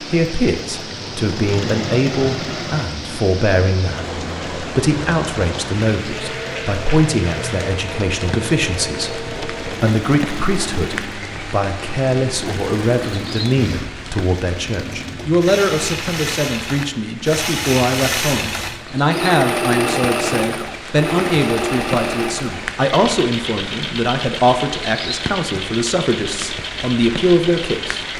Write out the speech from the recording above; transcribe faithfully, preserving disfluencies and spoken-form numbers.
He appears to have been an able and forbearing man, but he outraged the nobles by pointing out their educational deficiencies, and the Greek priesthood by a careless or irreverent demeanour toward their church. Your letter of September seventh reached me just before I left home, and I have, I am sorry to say, been unable to reply to it soon. I also informed you that I had offered to act as counsel for the suffragists on the appeal of their case.